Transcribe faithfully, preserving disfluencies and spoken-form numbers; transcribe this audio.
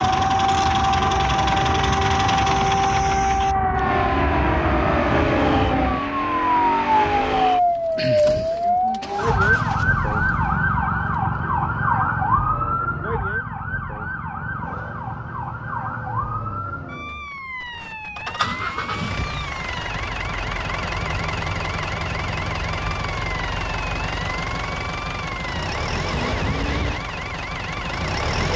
(no speech)